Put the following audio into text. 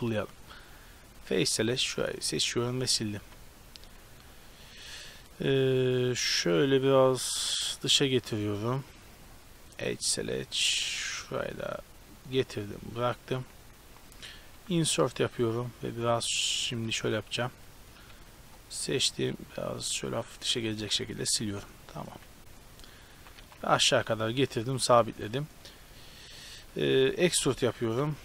yap. Feysal'e seçiyorum ve sildim. Şöyle biraz dışa getiriyorum. Edge Select. Şurayı da getirdim, bıraktım. Insert yapıyorum ve biraz şimdi şöyle yapacağım. Seçtiğim biraz şöyle hafif dışa gelecek şekilde siliyorum. Tamam. Ve aşağı kadar getirdim, sabitledim. Extrude yapıyorum.